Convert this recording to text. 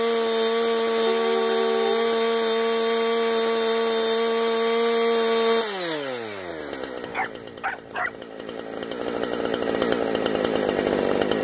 (no speech)